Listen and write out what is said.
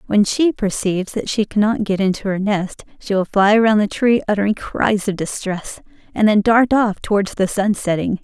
When she perceives that she cannot get into her nest, she will fly around the tree uttering cries of distress, and then dart off towards the sun setting.